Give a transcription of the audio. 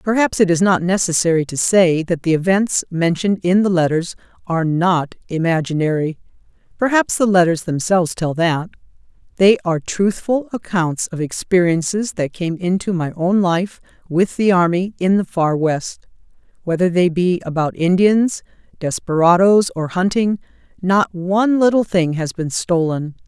Perhaps it is not necessary to say that the events mentioned in the letters are not imaginary. Perhaps the letters themselves tell that. They are truthful accounts of experiences that came into my own life with the Army in the far West. Whether they be about Indians, desperados, or hunting, not one little thing has been stolen.